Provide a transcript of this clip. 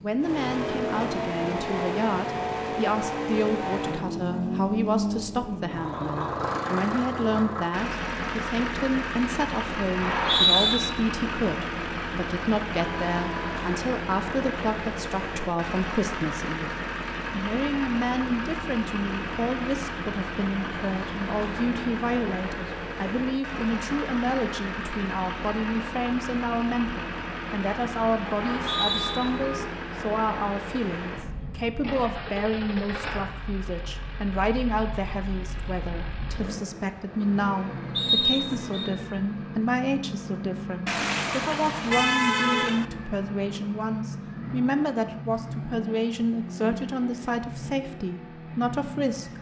When the man came out again into the yard, he asked the old woodcutter how he was to stop the handman, and when he had learned that, he thanked him and set off home with all the speed he could, but did not get there until after the clock had struck 12 on Christmas Eve. Knowing a man indifferent to me, all risk would have been incurred and all duty violated. I believe in a true analogy between our bodily frames and our mental, and that as our bodies are the strongest, so are our feelings, capable of bearing most rough usage and riding out the heaviest weather. Tiff suspected me now. The case is so different, and my age is so different. If I was wrong in yielding to persuasion once, remember that it was to persuasion exerted on the side of safety, not of risk.